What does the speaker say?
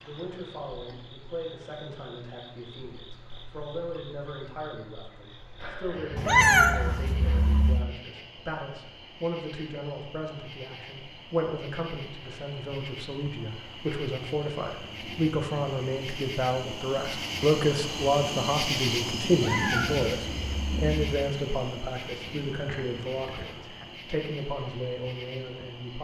The winter following, the plague a second time attacked the Athenians, for although it had never entirely left them, still there was Battus, one of the two generals present at the action, went with a company to defend the village of Seleucia, which was unfortified. Lycophron remained to give battle with the rest. Locus lodged the hostages in Catinium in Boris, and advanced upon the Bacchus through the country of Philocrates, taking upon his way only